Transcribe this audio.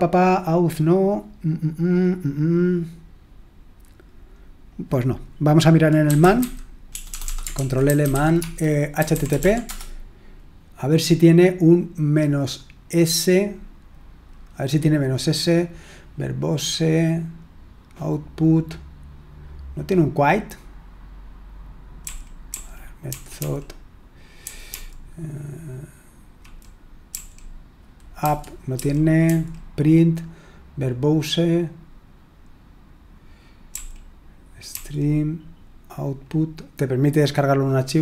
Papá, auth no. Pues no. Vamos a mirar en el man. Control L man HTTP. A ver si tiene un -s. A ver si tiene -s. Verbose. Output. No tiene un quite. Method. App. No tiene. Print. Verbose. Stream. Output. Te permite descargarlo en un archivo.